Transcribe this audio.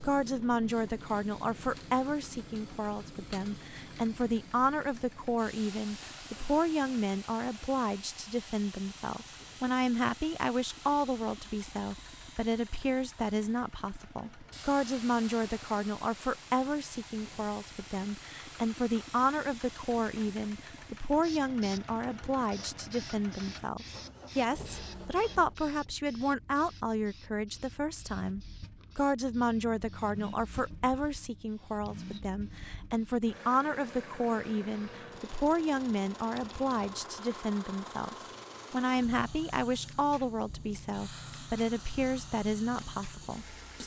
guards of Monsieur the Cardinal are forever seeking quarrels with them, and for the honor of the corps even, the poor young men are obliged to defend themselves. When I am happy, I wish all the world to be so, but it appears that is not possible. Guards of Monsieur the Cardinal are forever seeking quarrels with them, and for the honor of the corps even, the poor young men are obliged to defend themselves." "Yes, but I thought perhaps you had worn out all your courage the first time." "Guards of Monsieur the Cardinal are forever seeking quarrels with them, and for the honor of the corps even, the poor young men are obliged to defend themselves. When I am happy, I wish all the world to be so, but it appears that is not possible."